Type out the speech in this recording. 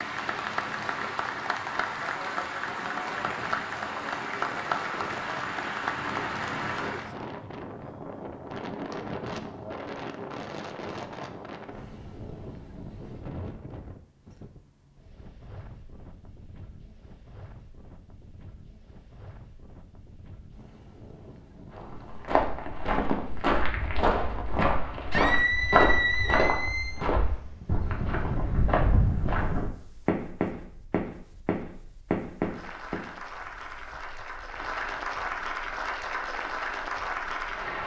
(no speech)